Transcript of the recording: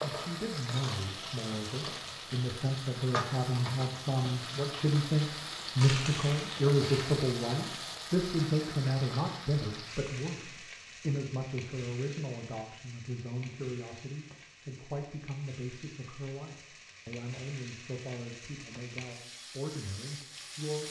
He didn't know, moreover, in the sense that they were having to have some, what should we think, mystical, irresistible light. This would make the matter not better, but worse, inasmuch as her original adoption of his own curiosity had quite become the basis of her life. I'm only, so far as people make out ordinary, your